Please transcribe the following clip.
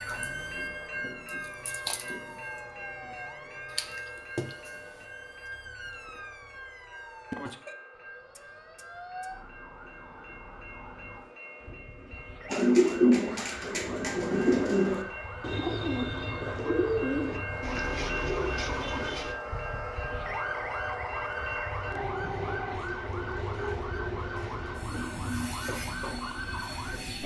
(no speech)